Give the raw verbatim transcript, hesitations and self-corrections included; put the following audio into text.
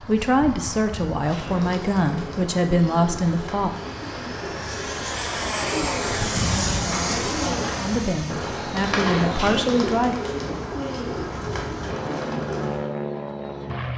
We tried to search a while for my gun, which had been lost in the fog. On the bank, after we had partially dried